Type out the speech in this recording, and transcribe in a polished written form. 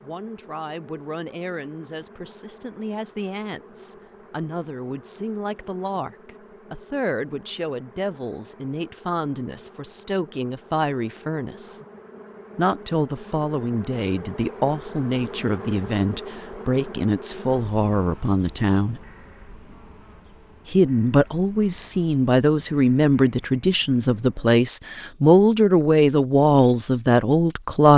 One tribe would run errands as persistently as the ants. Another would sing like the lark. A third would show a devil's innate fondness for stoking a fiery furnace. Not till the following day did the awful nature of the event break in its full horror upon the town. Hidden, but always seen by those who remembered the traditions of the place, mouldered away the walls of that old closet